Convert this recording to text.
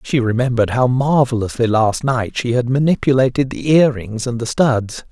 She remembered how marvellously last night she had manipulated the earrings and the studs.